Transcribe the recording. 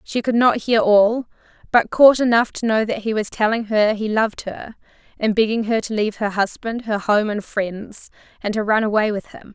She could not hear all, but caught enough to know that he was telling her he loved her and begging her to leave her husband, her home and friends, and to run away with him.